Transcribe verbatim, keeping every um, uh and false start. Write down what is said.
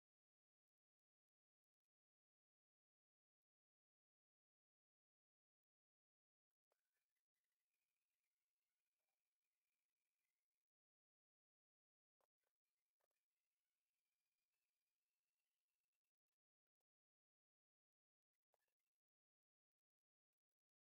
(no speech)